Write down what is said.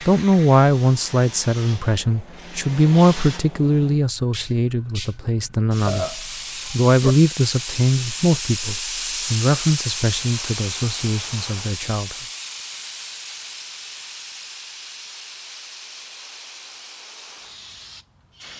Don't know why one slight set of impression should be more particularly associated with a place than another, though I believe this obtains with most people, in reference especially to the associations of their childhood.